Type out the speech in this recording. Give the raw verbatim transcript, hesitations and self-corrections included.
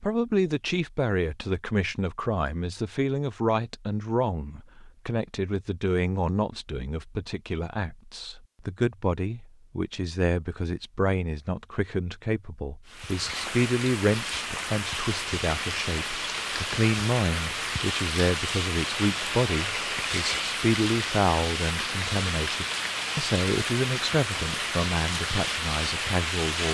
Probably the chief barrier to the commission of crime is the feeling of right and wrong, connected with the doing or not doing of particular acts. The good body, which is there because its brain is not quickened capable, is speedily wrenched and twisted out of shape. The clean mind, which is there because of its weak body, is speedily fouled and contaminated. So it is an extravagance for a man to patronize a casual